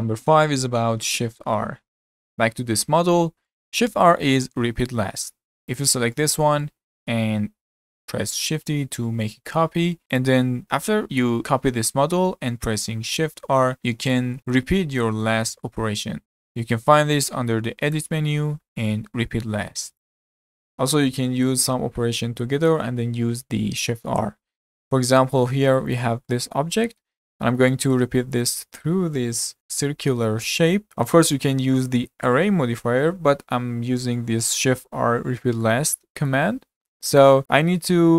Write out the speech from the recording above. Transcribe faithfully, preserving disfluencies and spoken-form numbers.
Number five is about Shift R. Back to this model, Shift R is repeat last. If you select this one and press Shift E to make a copy, and then after you copy this model and pressing Shift R, you can repeat your last operation. You can find this under the edit menu and repeat last. Also, you can use some operation together and then use the Shift R. For example, here we have this object. I'm going to repeat this through this circular shape. Of course, you can use the array modifier, but I'm using this Shift R repeat last command. So I need to